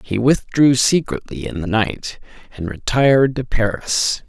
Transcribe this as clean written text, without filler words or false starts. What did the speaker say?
he withdrew secretly in the night and retired to Paris.